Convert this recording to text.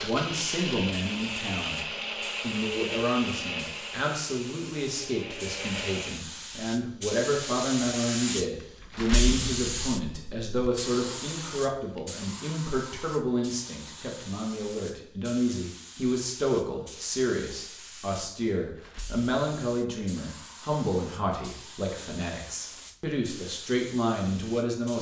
One single man in the town in the arrondissement absolutely escaped this contagion, and whatever Father Madeleine did remained his opponent, as though a sort of incorruptible and imperturbable instinct kept him on the alert and uneasy. He was stoical, serious, austere, a melancholy dreamer, humble and haughty, like fanatics. He produced a straight line into what is the most